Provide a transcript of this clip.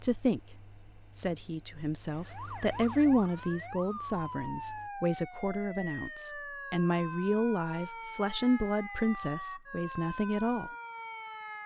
"To think," said he to himself, "that every one of these gold sovereigns weighs 1/4 of an ounce, and my real live flesh and blood princess weighs nothing at all."